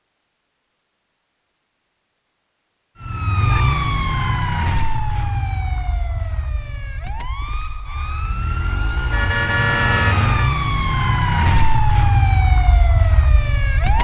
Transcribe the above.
(no speech)